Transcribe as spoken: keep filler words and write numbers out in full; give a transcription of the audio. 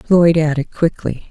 Lloyd added quickly.